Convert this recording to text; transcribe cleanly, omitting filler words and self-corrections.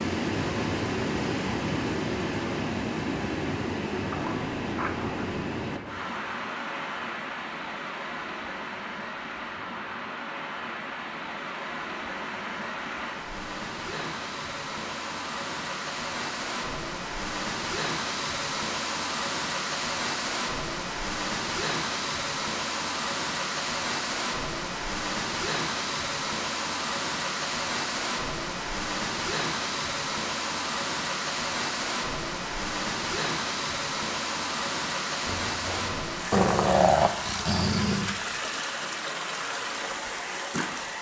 (no speech)